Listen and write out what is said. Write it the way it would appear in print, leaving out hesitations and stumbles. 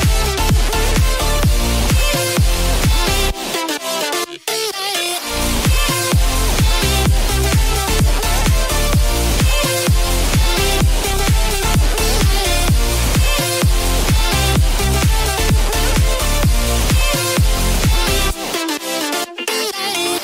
(no speech)